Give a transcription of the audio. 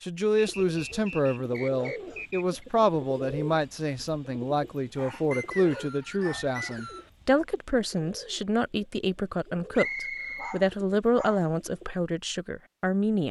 Should Julius lose his temper over the will, it was probable that he might say something likely to afford a clue to the true assassin. Delicate persons should not eat the apricot uncooked, without a liberal allowance of powdered sugar. Armenia.